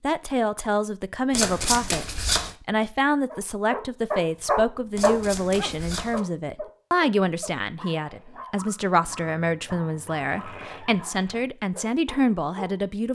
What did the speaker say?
That tale tells of the coming of a prophet, and I found that the select of the faith spoke of the new revelation in terms of it. You understand, he added, as Mr. Rossiter emerged from his lair, and Centered and Sandy Turnbull headed a beautiful